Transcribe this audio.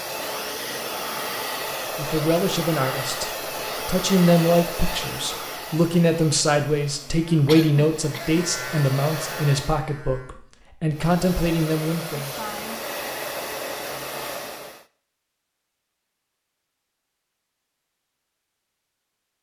with the relish of an artist, touching them like pictures, looking at them sideways, taking weighty notes of dates and amounts in his pocketbook, and contemplating them whimfully.